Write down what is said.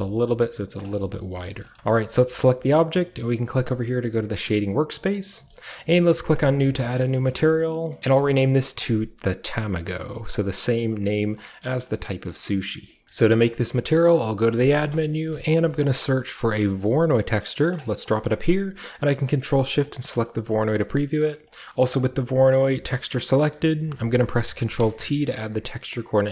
a little bit so it's a little bit wider. All right, so let's select the object and we can click over here to go to the shading workspace. And let's click on new to add a new material, and I'll rename this to the Tamago, so the same name as the type of sushi. So to make this material, I'll go to the add menu and I'm going to search for a Voronoi texture. Let's drop it up here, and I can Control Shift and select the Voronoi to preview it. Also with the Voronoi texture selected, I'm going to press Control T to add the texture coordinate